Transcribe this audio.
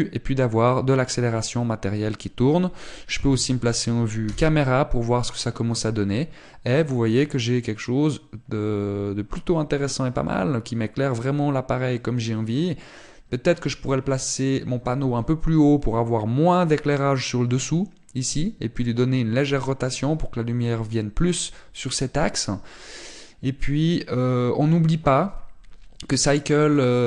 et puis d'avoir de l'accélération matérielle qui tourne. Je peux aussi me placer en vue caméra pour voir ce que ça commence à donner. Et vous voyez que j'ai quelque chose de plutôt intéressant et pas mal, qui m'éclaire vraiment l'appareil comme j'ai envie. Peut-être que je pourrais le placer, mon panneau, un peu plus haut pour avoir moins d'éclairage sur le dessous, ici, et puis lui donner une légère rotation pour que la lumière vienne plus sur cet axe. Et puis, on n'oublie pas que Cycle